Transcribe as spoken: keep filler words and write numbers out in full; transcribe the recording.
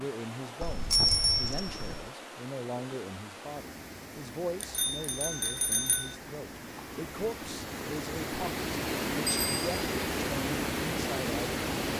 in his bones. His entrails were no longer in his body. His voice no longer in his throat. A corpse is a pocket which death turned inside out.